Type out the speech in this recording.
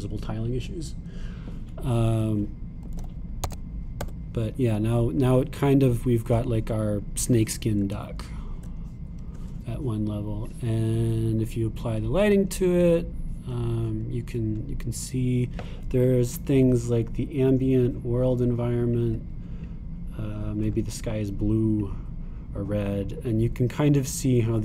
visible tiling issues. But yeah, now it kind of, we've got like our snakeskin duck at one level, and if you apply the lighting to it, you can see there's things like the ambient world environment. Maybe the sky is blue or red, and you can kind of see how